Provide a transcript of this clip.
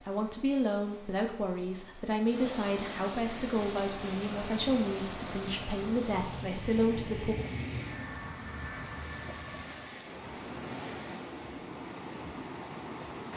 I want to be alone, without worries, that I may decide how best to go about bringing what I shall need to finish paying the debts that I still owe to the poor.